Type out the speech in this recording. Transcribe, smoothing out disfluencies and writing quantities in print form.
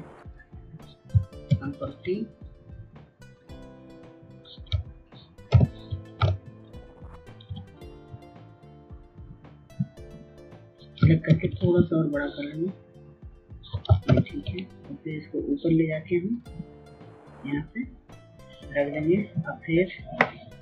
seperti select करके थोड़ा सा और बड़ा कर लेंगे, ठीक है। तो फिर इसको ऊपर ले जाके हम यहाँ पे रख देंगे। अब फिर